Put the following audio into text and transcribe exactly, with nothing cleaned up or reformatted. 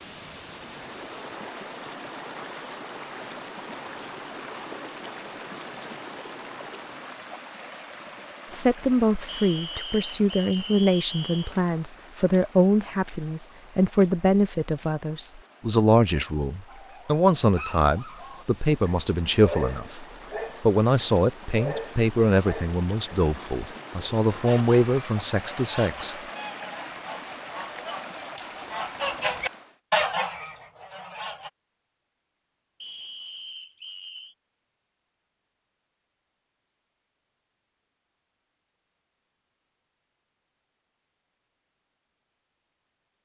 Set them both free to pursue their inclinations and plans for their own happiness and for the benefit of others, was the largest rule. And once on a time, the paper must have been cheerful enough. But when I saw it, paint, paper, and everything were most doleful. I saw the form waver from sex to sex.